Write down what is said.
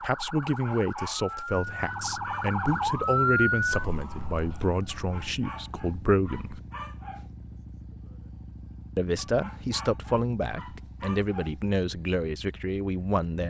Caps were giving way to soft felt hats, and boots had already been supplemented by broad, strong shoes called brogans. At Vista, he stopped falling back, and everybody knows a glorious victory we won there.